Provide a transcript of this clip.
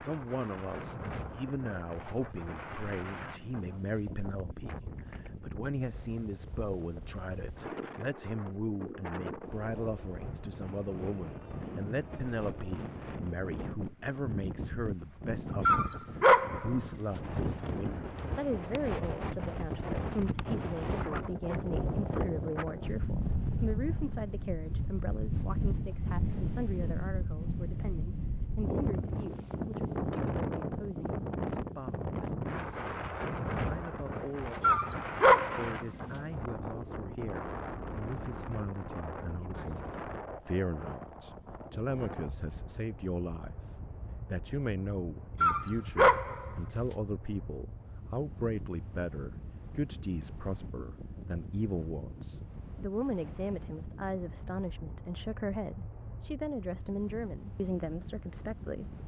Some one of us is even now hoping and praying that he may marry Penelope. But when he has seen this bow and tried it, let him woo and make bridal offerings to some other woman, and let Penelope marry whoever makes her the best offer, whose lot is to win. That is very old, said the counselor, whom this piece of antiquity began to make considerably more cheerful. From the roof inside the carriage, umbrellas, walking sticks, hats, and sundry other articles were depending, and hindered the view, which was particularly imposing. This bow is mine above all others, for it is I who have lost her hair. And Lucy smiled at him and answered, Fear not. Telemachus has saved your life, that you may know in the future and tell other people how greatly better good deeds prosper than evil ones. The woman examined him with eyes of astonishment and shook her head. She then addressed him in German, using them circumspectly.